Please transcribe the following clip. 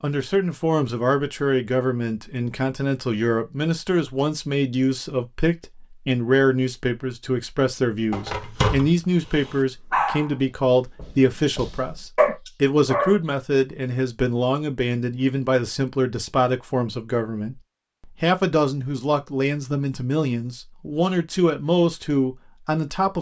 Under certain forms of arbitrary government in continental Europe, ministers once made use of picked and rare newspapers to express their views, and these newspapers came to be called the official press. It was a crude method and has been long abandoned even by the simpler despotic forms of government. Half a dozen whose luck lands them into millions, one or two at most who, on the top of